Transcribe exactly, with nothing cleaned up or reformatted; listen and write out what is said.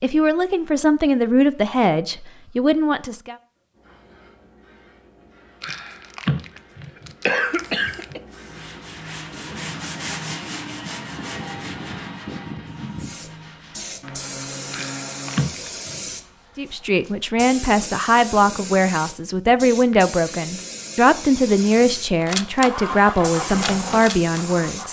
If you were looking for something in the root of the hedge, you wouldn't want to scout. Deep street, which ran past a high block of warehouses with every window broken, dropped into the nearest chair and tried to grapple with something far beyond words.